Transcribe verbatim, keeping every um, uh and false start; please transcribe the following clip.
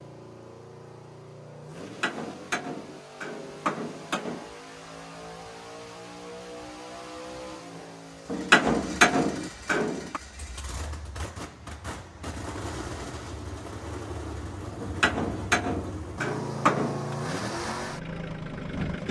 (no speech)